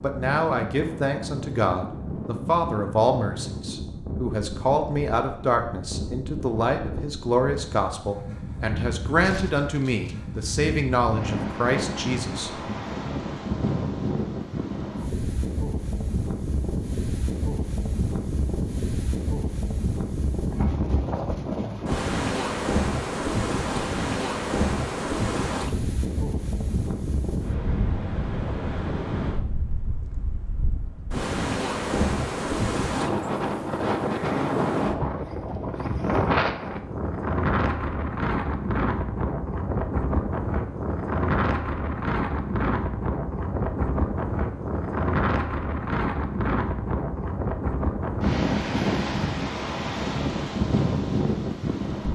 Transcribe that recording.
But now I give thanks unto God, the Father of all mercies, who has called me out of darkness into the light of his glorious gospel, and has granted unto me the saving knowledge of Christ Jesus.